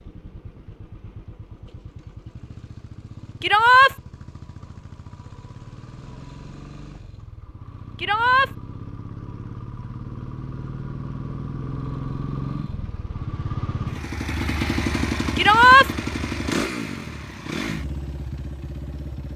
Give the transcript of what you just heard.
Get off! Get off! Get off!